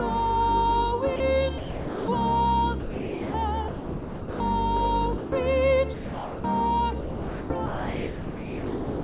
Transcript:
(no speech)